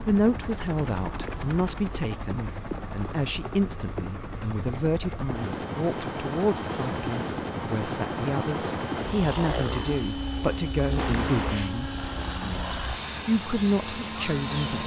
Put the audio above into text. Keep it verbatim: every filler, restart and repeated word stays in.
The note was held out and must be taken, and as she instantly, and with averted eyes, walked towards the fireplace, where sat the others, he had nothing to do but to go in good earnest. You could not have chosen better.